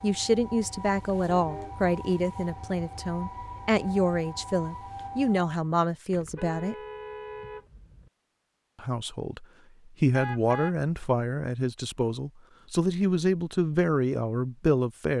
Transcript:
"You shouldn't use tobacco at all," cried Edith in a plaintive tone. "At your age, Philip, you know how Mama feels about it." Household. He had water and fire at his disposal, so that he was able to vary our bill of fare